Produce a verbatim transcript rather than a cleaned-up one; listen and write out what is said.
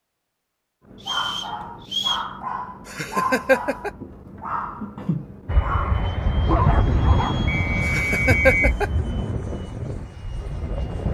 (no speech)